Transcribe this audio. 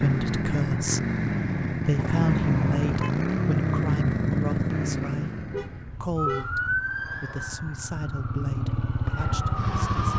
suspended curse. They found him laid when a crime brought his way, cold, with a suicidal blade clutched in his